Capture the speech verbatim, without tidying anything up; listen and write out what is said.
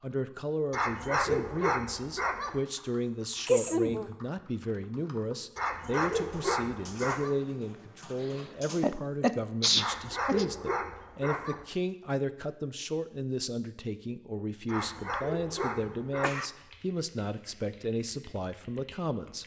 under color of redressing grievances, which during this short reign could not be very numerous, they were to proceed in regulating and controlling every part of government which displeased them, and if the king either cut them short in this undertaking or refused compliance with their demands, he must not expect any supply from the commons.